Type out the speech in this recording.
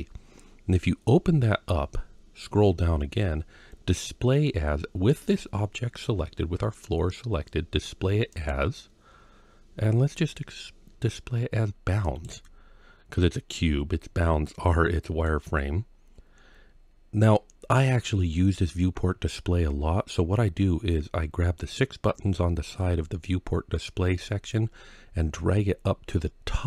And if you open that up, scroll down again, display as, with this object selected, with our floor selected, display it as, and let's just display it as bounds. Because it's a cube, its bounds are its wireframe. Now, I actually use this viewport display a lot, so what I do is I grab the 6 buttons on the side of the viewport display section and drag it up to the top